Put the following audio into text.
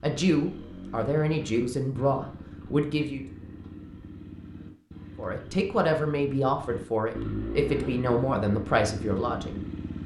A Jew, are there any Jews in Bra, would give you for it. Take whatever may be offered for it, if it be no more than the price of your lodging.